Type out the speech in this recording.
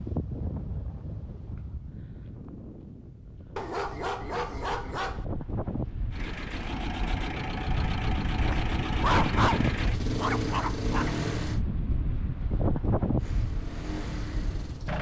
(no speech)